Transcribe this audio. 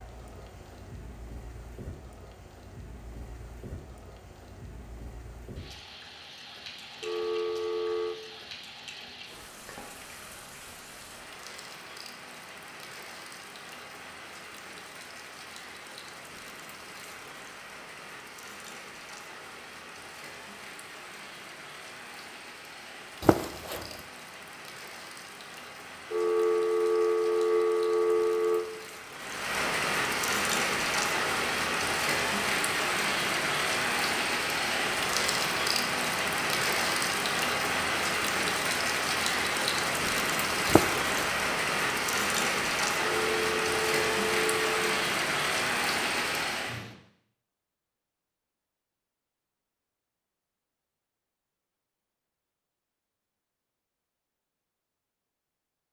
(no speech)